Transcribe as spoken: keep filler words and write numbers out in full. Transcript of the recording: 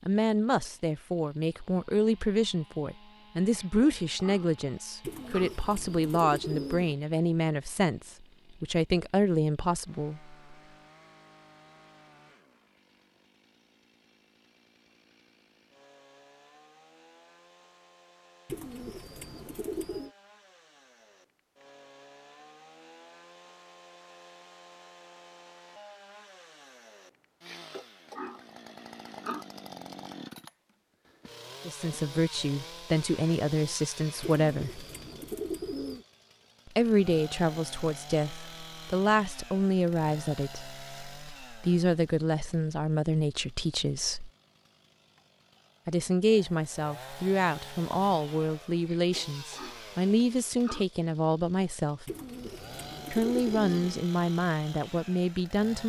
A man must, therefore, make more early provision for it, and this brutish negligence, could it possibly lodge in the brain of any man of sense, which I think utterly impossible. Of virtue than to any other assistance whatever. Every day travels towards death, the last only arrives at it. These are the good lessons our Mother Nature teaches. I disengage myself throughout from all worldly relations. My leave is soon taken of all but myself. Currently runs in my mind that what may be done to